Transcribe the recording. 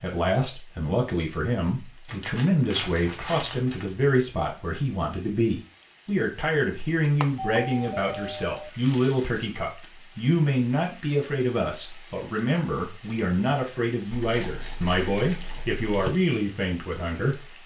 At last, and luckily for him, a tremendous wave tossed him to the very spot where he wanted to be. "We are tired of hearing you bragging about yourself, you little turkey cock. You may not be afraid of us, but remember we are not afraid of you either, my boy, if you are really faint with hunger.